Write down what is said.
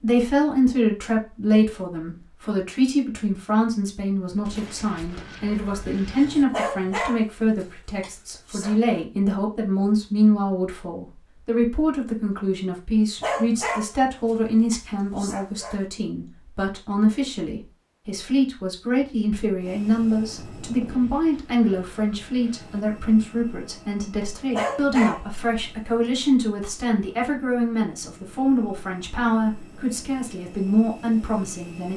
They fell into the trap laid for them, for the treaty between France and Spain was not yet signed, and it was the intention of the French to make further pretexts for delay, in the hope that Mons meanwhile would fall. The report of the conclusion of peace reached the stadtholder in his camp on August 13, but unofficially. His fleet was greatly inferior in numbers to the combined Anglo-French fleet under Prince Rupert and d'Estrées. Building up afresh a coalition to withstand the ever-growing menace of the formidable French power could scarcely have been more unpromising than